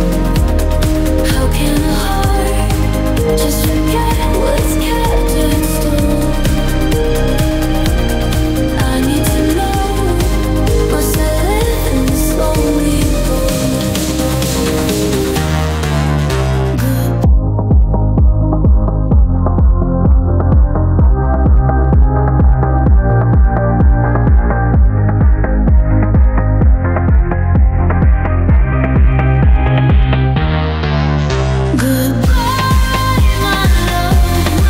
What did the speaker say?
(no speech)